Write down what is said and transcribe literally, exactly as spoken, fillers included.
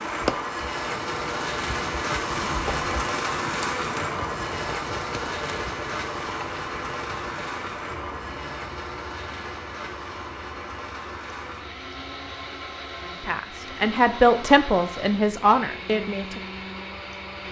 And had built temples in his honor.